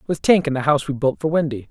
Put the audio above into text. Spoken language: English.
with Tank in the house we built for Wendy.